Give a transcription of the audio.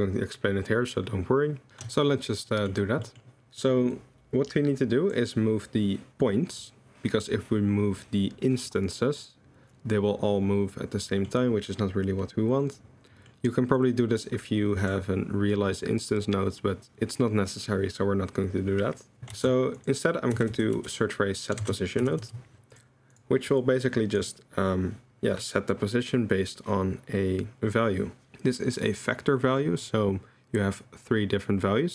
going to explain it here, so don't worry. So let's just do that. So what we need to do is move the points, because if we move the instances, they will all move at the same time, which is not really what we want. You can probably do this if you have a realized instance node, but it's not necessary, so we're not going to do that. So instead, I'm going to search for a set position node, which will basically just set the position based on a value. This is a vector value, so you have 3 different values.